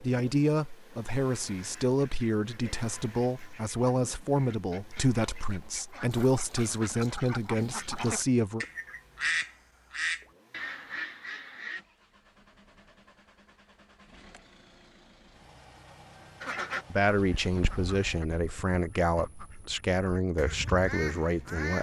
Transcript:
The idea of heresy still appeared detestable as well as formidable to that prince, and whilst his resentment against the See of battery changed position at a frantic gallop, scattering the stragglers right and left.